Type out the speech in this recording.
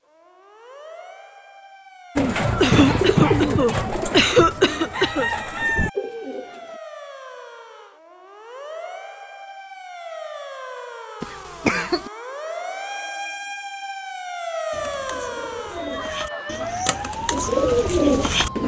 (no speech)